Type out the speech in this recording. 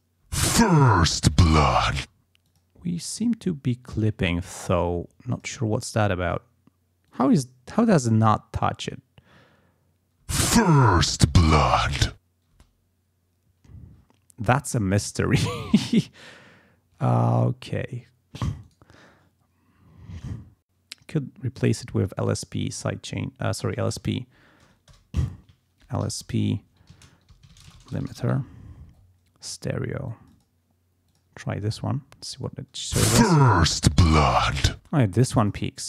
First blood. We seem to be clipping, though. Not sure what's that about. How does it not touch it? First blood. That's a mystery. Okay. Could replace it with LSP sidechain. Sorry, LSP limiter. Stereo. Try this one. Let's see what it shows us. First blood. Oh, this one peaks.